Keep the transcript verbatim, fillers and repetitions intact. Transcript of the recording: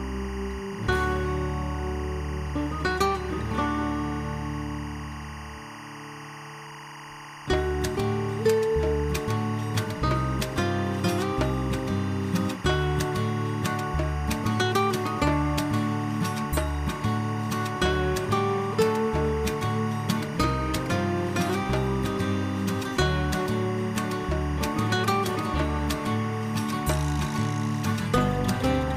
(no speech)